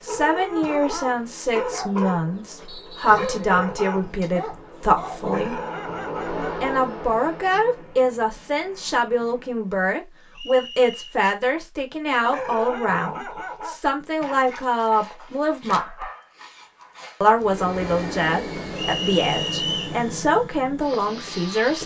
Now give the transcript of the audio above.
7 years and 6 months, Humpty Dumpty repeated thoughtfully. And a borogoat is a thin, shabby-looking bird with its feathers sticking out all around, something like a live mop. There was a little jet at the edge, and so came the long scissors